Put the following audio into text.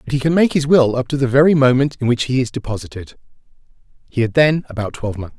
but he can make his will up to the very moment in which he is deposited. He had then about 12 months.